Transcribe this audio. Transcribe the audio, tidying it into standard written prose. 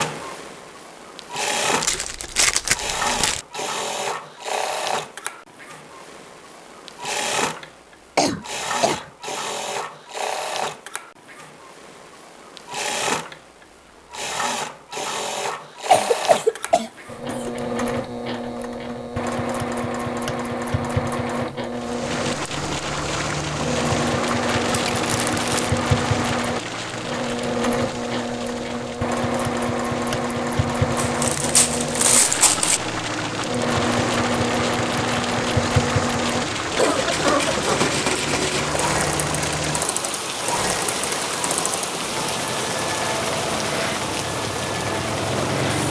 (no speech)